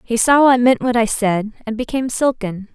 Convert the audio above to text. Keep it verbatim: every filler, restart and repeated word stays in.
He saw I meant what I said, and became silken.